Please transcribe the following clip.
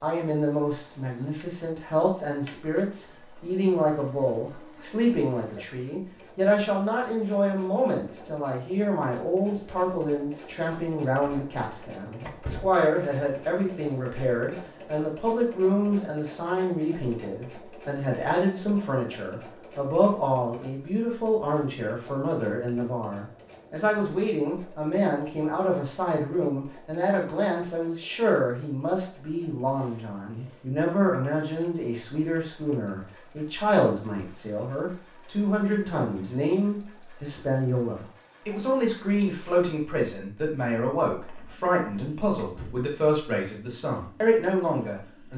I am in the most magnificent health and spirits, eating like a bull, sleeping like a tree, yet I shall not enjoy a moment till I hear my old tarpaulins tramping round the capstan. Squire had had everything repaired, and the public rooms and the sign repainted, and had added some furniture, above all a beautiful armchair for mother in the bar. As I was waiting, a man came out of a side room, and at a glance I was sure he must be Long John. You never imagined a sweeter schooner. A child might sail her. 200 tons. Name, Hispaniola. It was on this green floating prison that Mayer awoke, frightened and puzzled, with the first rays of the sun. There it no longer,